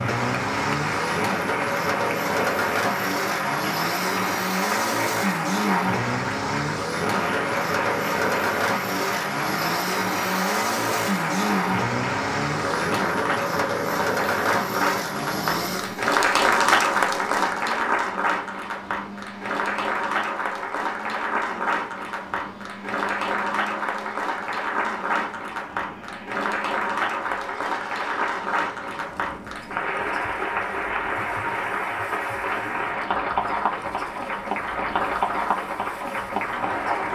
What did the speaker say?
(no speech)